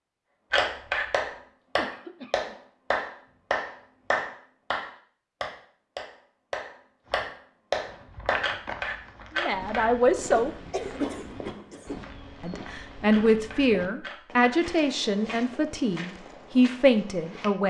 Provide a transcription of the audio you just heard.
Mad, I was so mad. And with fear, agitation, and fatigue, he fainted away.